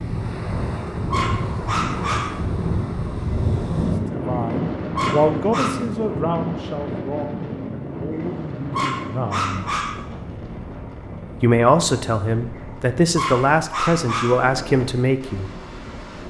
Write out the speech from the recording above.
Divine. While goddesses around shall wrong and all round. You may also tell him that this is the last present you will ask him to make you.